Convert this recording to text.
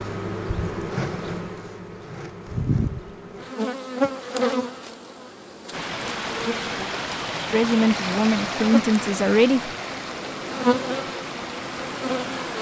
Regimented woman acquaintances already?